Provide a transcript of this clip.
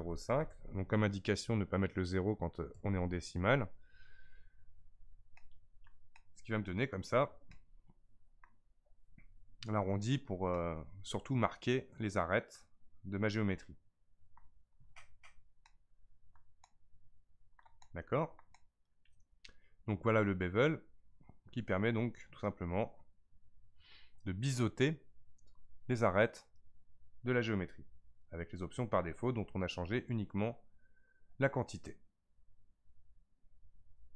0,5. Donc comme indication, ne pas mettre le 0 quand on est en décimale. Ce qui va me donner comme ça l'arrondi pour surtout marquer les arêtes de ma géométrie. D'accord? Donc voilà le bevel qui permet donc tout simplement de biseauter les arêtes de la géométrie avec les options par défaut dont on a changé uniquement la quantité.